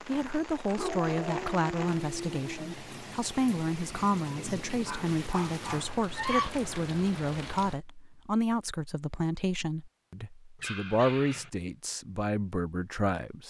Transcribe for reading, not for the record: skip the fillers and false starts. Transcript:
He had heard the whole story of that collateral investigation, how Spangler and his comrades had traced Henry Poindexter's horse to the place where the Negro had caught it, on the outskirts of the plantation. To the Barbary States by Berber tribes.